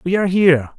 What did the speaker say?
We are here.